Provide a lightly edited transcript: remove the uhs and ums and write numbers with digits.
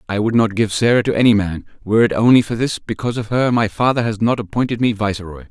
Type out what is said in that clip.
I would not give Sarah to any man, were it only for this, because of her my father has not appointed me viceroy.